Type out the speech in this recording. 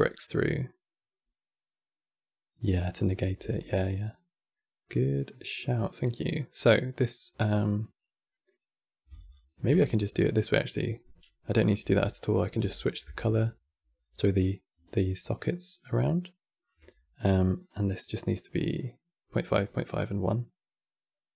breaks through. Yeah, to negate it. Yeah. Good shout, thank you. So this, maybe I can just do it this way actually. I don't need to do that at all. I can just switch the color, so the sockets around. And this just needs to be 0.5, 0.5 and 1.